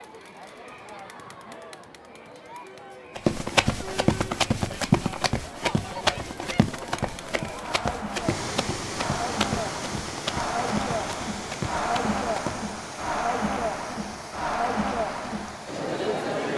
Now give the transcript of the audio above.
(no speech)